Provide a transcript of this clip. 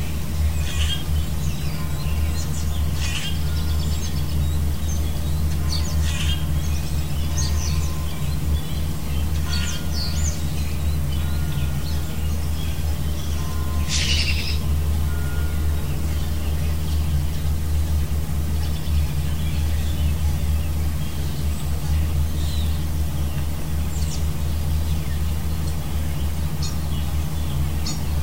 (no speech)